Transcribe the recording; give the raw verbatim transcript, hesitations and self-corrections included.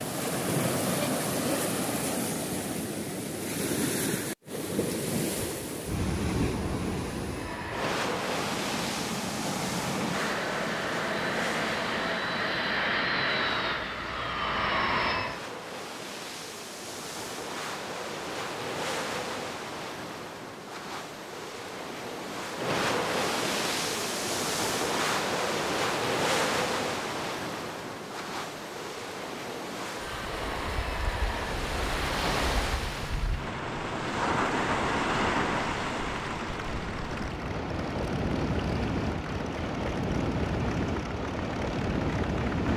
(no speech)